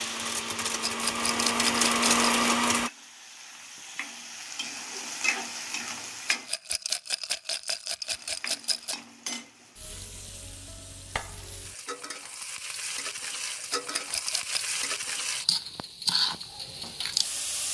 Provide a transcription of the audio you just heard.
(no speech)